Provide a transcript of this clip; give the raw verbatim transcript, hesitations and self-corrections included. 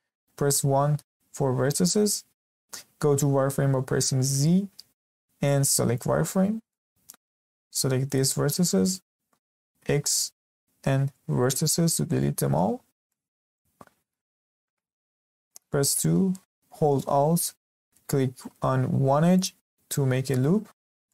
press one for vertices, go to wireframe by pressing Z and select wireframe. Select these vertices, X and vertices to delete them all. Press two, hold Alt, click on one edge to make a loop.